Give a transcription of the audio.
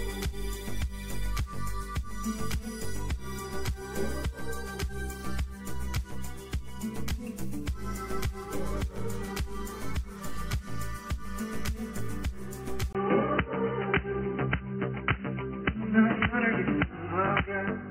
(no speech)